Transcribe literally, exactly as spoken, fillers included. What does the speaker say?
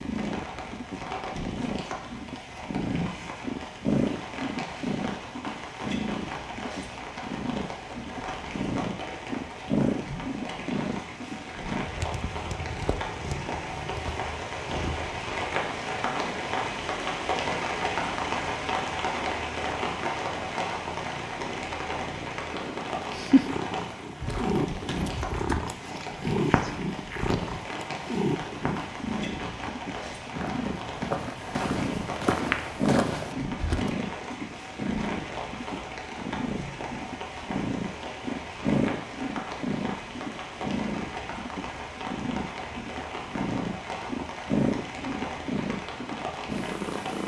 (no speech)